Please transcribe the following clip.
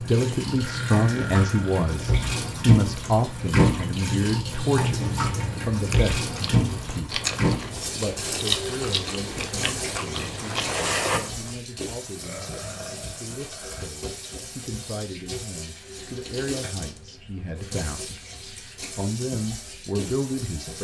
Delicately strung as he was, he must often have endured torture from the best of people. But Cordeiro was he never halted himself to lift those he confided in him to the aerial heights he had found. On them were builded his